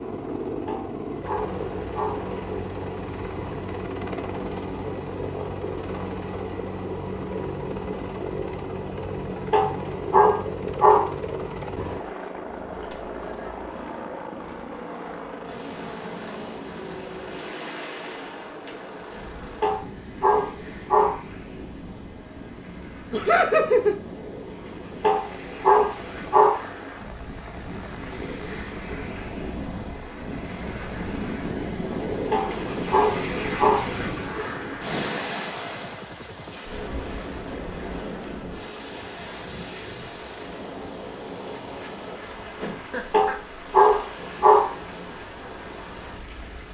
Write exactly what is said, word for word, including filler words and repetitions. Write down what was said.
(no speech)